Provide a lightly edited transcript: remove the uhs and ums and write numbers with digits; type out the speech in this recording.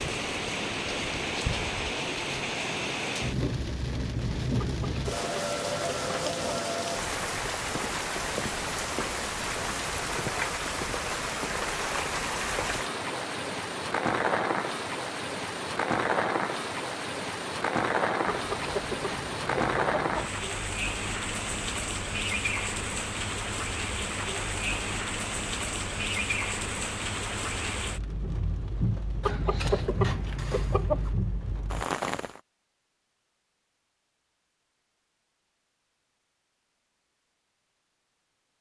(no speech)